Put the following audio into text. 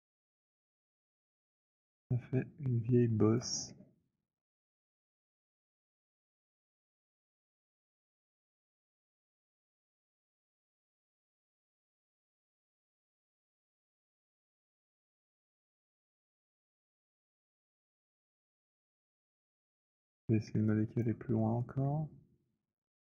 Ça fait une vieille bosse. Je vais essayer de me décaler plus loin encore.